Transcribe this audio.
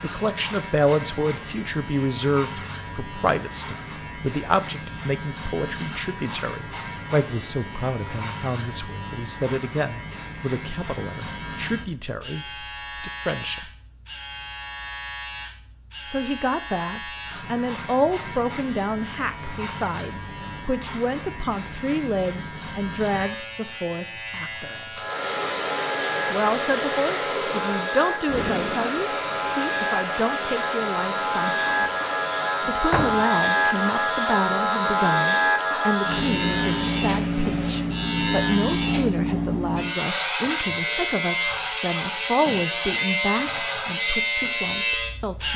The collection of ballads will in future be reserved for private study, with the object of making poetry tributary. Greg was so proud of having found this word that he said it again, with a capital letter, tributary to friendship. So he got that, and an old broken-down hack besides, which went upon 3 legs and dragged the 4th after it. "Well," said the horse, "if you don't do as I tell you, see if I don't take your life somehow." But when the lad came up the battle had begun, and the king was in a sad pinch. But no sooner had the lad rushed into the thick of it than the foe was beaten back and put to flight.